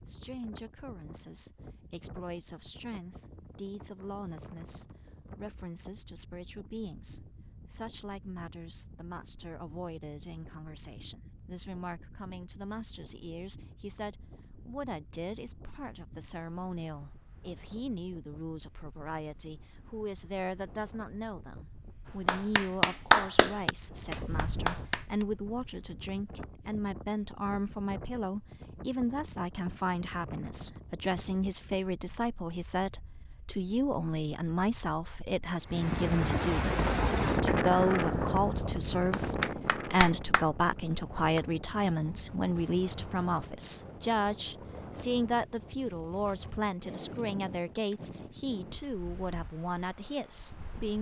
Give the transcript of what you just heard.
strange occurrences, exploits of strength, deeds of lawlessness, references to spiritual beings. Such like matters the master avoided in conversation. This remark coming to the master's ears, he said, "What I did is part of the ceremonial. If he knew the rules of propriety, who is there that does not know them?" "With a meal of coarse rice," said the master, "and with water to drink, and my bent arm for my pillow, even thus I can find happiness." Addressing his favorite disciple, he said, "To you only and myself it has been given to do this, to go when called to serve, and to go back into quiet retirement when released from office." Judge, seeing that the feudal lords planted a screen at their gates, he too would have one at his. Being